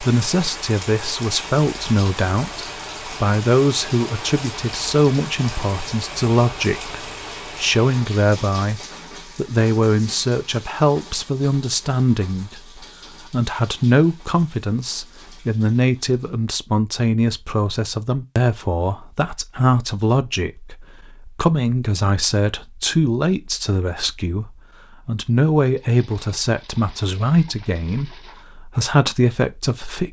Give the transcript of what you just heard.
The necessity of this was felt, no doubt, by those who attributed so much importance to logic, showing thereby that they were in search of helps for the understanding, and had no confidence in the native and spontaneous process of them. Therefore, that art of logic, coming, as I said, too late to the rescue, and no way able to set matters right again, has had the effect of